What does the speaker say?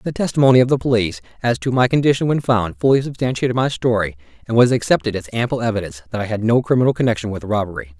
The testimony of the police as to my condition when found fully substantiated my story and was accepted as ample evidence that I had no criminal connection with the robbery.